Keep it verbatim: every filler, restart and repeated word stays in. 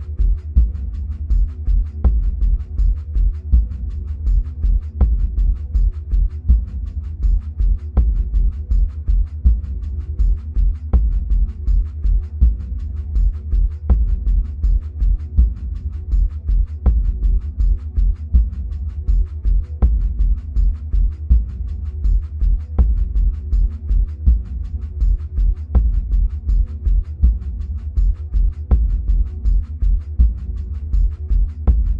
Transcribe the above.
(no speech)